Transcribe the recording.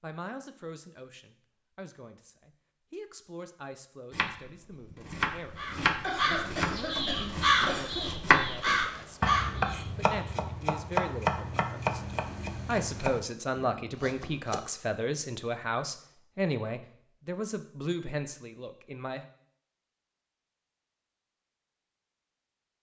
By miles of frozen ocean, I was going to say, he explores ice floes and studies the movements of herrings. It is the English having used several times before that desk, but naturally he has very little hope at first. I suppose it's unlucky to bring peacock's feathers into a house. Anyway, there was a blue pencil-y look in my